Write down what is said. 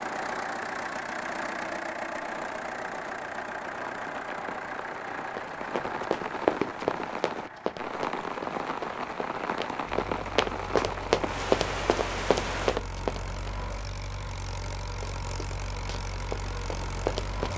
(no speech)